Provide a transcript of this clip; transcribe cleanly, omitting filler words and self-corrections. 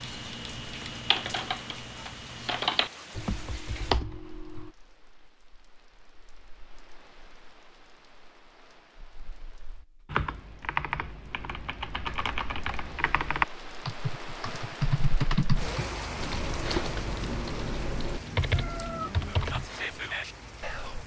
(no speech)